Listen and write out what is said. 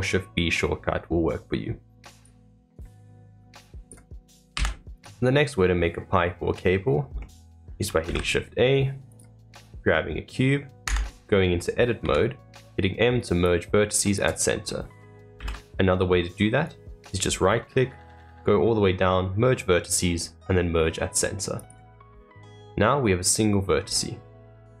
Shift-B shortcut will work for you. And the next way to make a pipe or a cable is by hitting Shift-A, grabbing a cube, going into edit mode, hitting M to merge vertices at center. Another way to do that is just right click, go all the way down, merge vertices, and then merge at center. Now we have a single vertice.